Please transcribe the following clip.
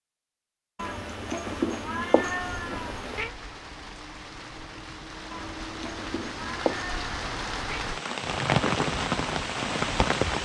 (no speech)